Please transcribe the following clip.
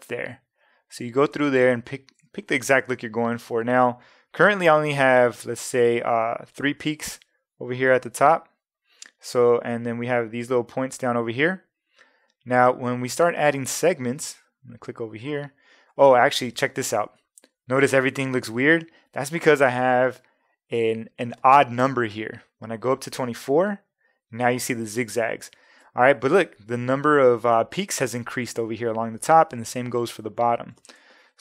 there. So you go through there and pick the exact look you're going for. Now, currently I only have, let's say, 3 peaks over here at the top. So, and then we have these little points down over here. Now, when we start adding segments, I'm gonna click over here. Oh, actually, check this out. Notice everything looks weird. That's because I have an odd number here. When I go up to 24, now you see the zigzags. All right, but look, the number of peaks has increased over here along the top, and the same goes for the bottom.